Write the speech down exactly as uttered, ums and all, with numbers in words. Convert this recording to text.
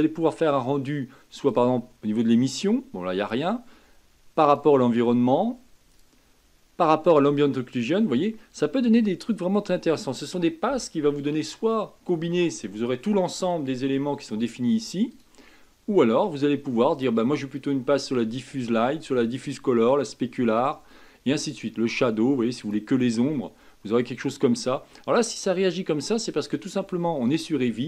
Vous allez pouvoir faire un rendu, soit par exemple au niveau de l'émission, bon là il n'y a rien, par rapport à l'environnement, par rapport à l'ambient occlusion, vous voyez, ça peut donner des trucs vraiment très intéressants. Ce sont des passes qui vont vous donner soit combiner, vous aurez tout l'ensemble des éléments qui sont définis ici, ou alors vous allez pouvoir dire, bah, moi je veux plutôt une passe sur la diffuse light, sur la diffuse color, la specular, et ainsi de suite. Le shadow, vous voyez, si vous voulez que les ombres, vous aurez quelque chose comme ça. Alors là, si ça réagit comme ça, c'est parce que tout simplement on est sur Eevee.